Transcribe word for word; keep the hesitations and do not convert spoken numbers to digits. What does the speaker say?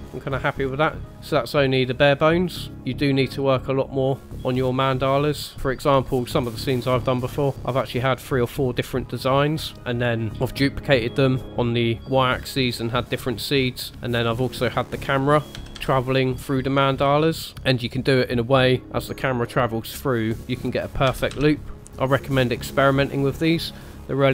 I'm kind of happy with that. So that's only the bare bones. You do need to work a lot more on your mandalas. For example, some of the scenes I've done before, I've actually had three or four different designs, and then I've duplicated them on the y-axis and had different seeds, and then I've also had the camera traveling through the mandalas, and you can do it in a way as the camera travels through, you can get a perfect loop. I recommend experimenting with these. They're